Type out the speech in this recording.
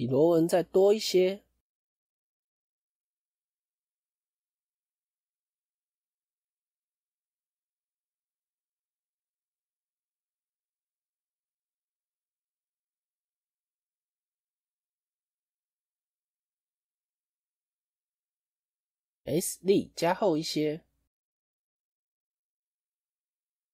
比螺纹再多一些。S 力加厚一些。